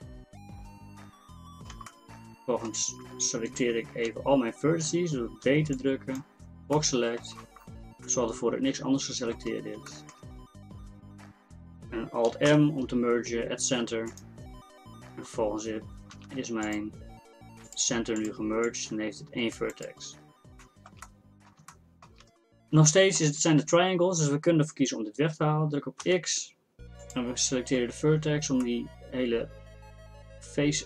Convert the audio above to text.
Vervolgens selecteer ik even al mijn vertices door D te drukken. Box select. Zorg ervoor dat niks anders geselecteerd is. En Alt M om te mergen at center. En vervolgens is mijn center nu gemerged en heeft het 1 vertex. Nog steeds zijn de triangles, dus we kunnen ervoor kiezen om dit weg te halen. Druk op X en we selecteren de vertex om die hele face